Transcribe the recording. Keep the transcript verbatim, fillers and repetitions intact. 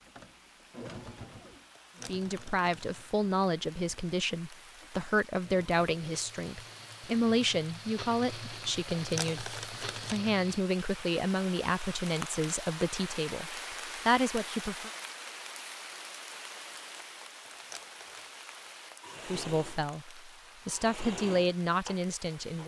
Being deprived of full knowledge of his condition, the hurt of their doubting his strength. Immolation, you call it? She continued, her hands moving quickly among the appurtenances of the tea table. That is what you prefer. Crucible fell. The stuff had delayed not an instant in